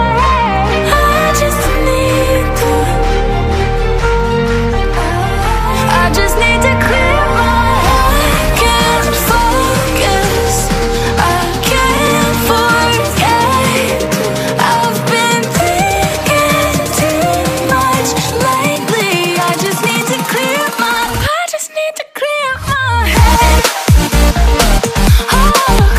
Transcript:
(no speech)